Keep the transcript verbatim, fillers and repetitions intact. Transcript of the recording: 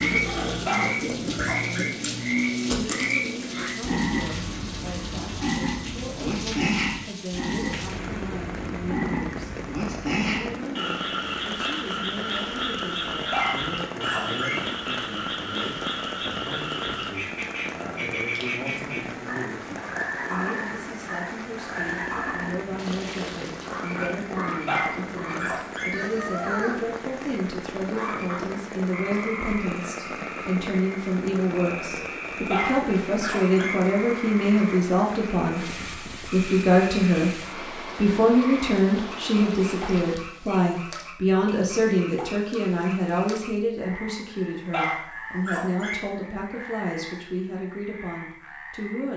Well, a healthy advantage optimized for members. And remember, the key is never under control. Yeah, well, yeah, definitely. Yeah, definitely so true. Uh, it, it, it also depends on the teacher. Right? This is fighting for speed, followed by merciful, and then harmony, influence. But it is a very dreadful thing to throw difficulties in the way of repentance and turning from evil works. If it can't be frustrated, whatever he may have resolved upon with regard to her. Before he returned she had disappeared. Why? Beyond asserting that Turkey and I had always hated and persecuted her, and had now told a pack of lies which we had agreed upon. To ruin